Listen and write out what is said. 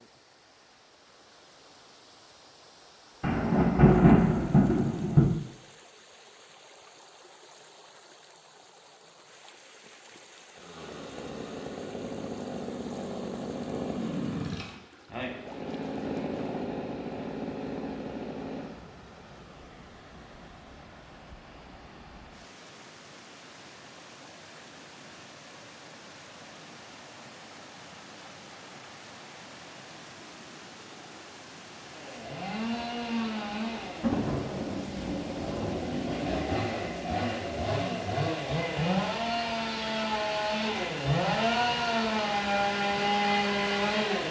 (no speech)